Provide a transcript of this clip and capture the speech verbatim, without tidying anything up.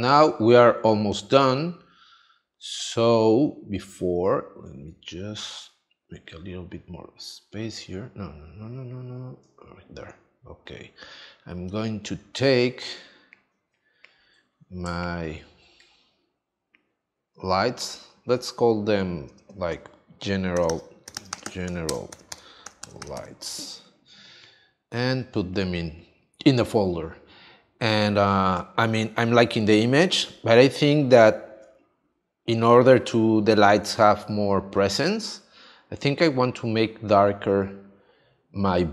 Now we are almost done. So before, let me just make a little bit more space here. No, no, no, no, no, no. Right there. Okay. I'm going to take my lights. Let's call them like general, general lights, and put them in in the folder. And uh, I mean, I'm liking the image, but I think that in order to the lights have more presence, I think I want to make darker my